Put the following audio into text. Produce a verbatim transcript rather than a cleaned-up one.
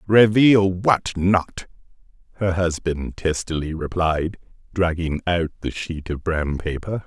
"Reveal what not?" her husband testily replied, dragging out the sheet of brown paper.